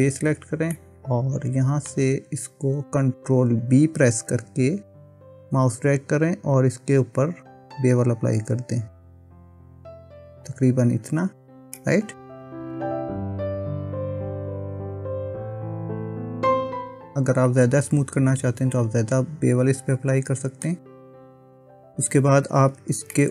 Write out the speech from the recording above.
ये सिलेक्ट करें और यहाँ से इसको कंट्रोल B प्रेस करके माउस ड्रैग करें और इसके ऊपर बेवल अप्लाई कर दें, तकरीबन इतना, राइट। अगर आप ज़्यादा स्मूथ करना चाहते हैं तो आप ज़्यादा बेवल इस पे अप्लाई कर सकते हैं। उसके बाद आप इसके